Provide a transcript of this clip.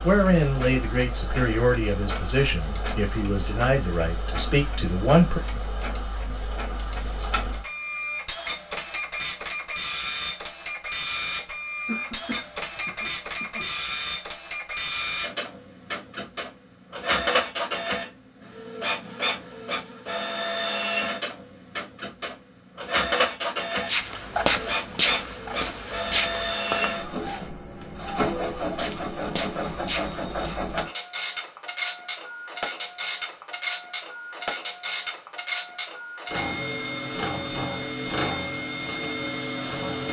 Wherein lay the great superiority of his position, if he was denied the right to speak to the one